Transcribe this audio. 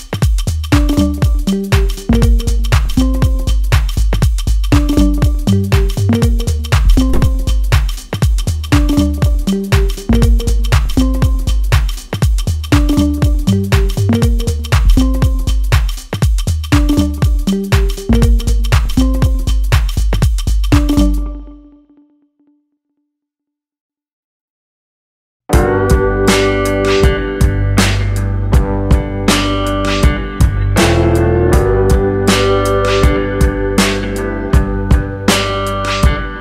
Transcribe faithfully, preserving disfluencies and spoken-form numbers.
(no speech)